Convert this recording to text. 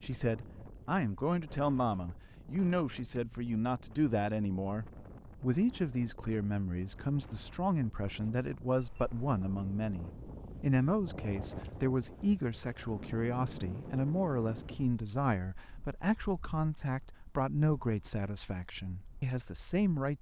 She said, "I am going to tell mamma. You know she said for you not to do that any more." With each of these clear memories comes the strong impression that it was but one among many. In M.O.'s case there was eager sexual curiosity and a more or less keen desire, but actual contact brought no great satisfaction. He has the same right